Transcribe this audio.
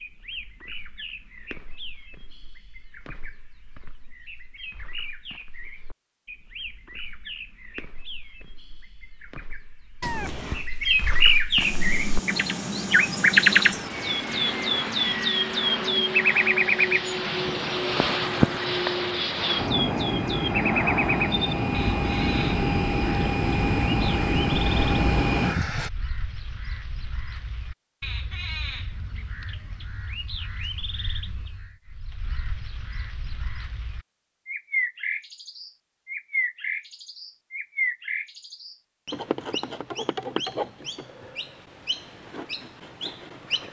(no speech)